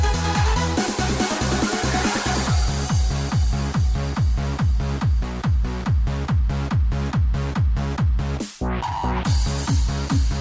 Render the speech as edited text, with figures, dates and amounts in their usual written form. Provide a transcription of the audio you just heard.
(no speech)